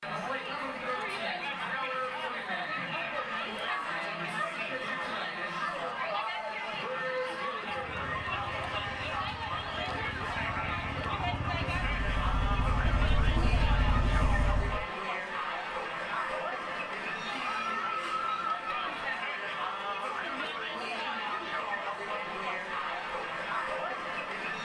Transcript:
(no speech)